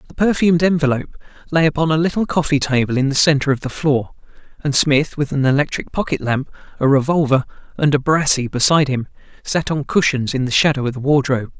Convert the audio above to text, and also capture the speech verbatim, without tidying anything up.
The perfumed envelope lay upon a little coffee table in the centre of the floor, and Smith, with an electric pocket lamp, a revolver, and a brassey beside him, sat on cushions in the shadow of the wardrobe.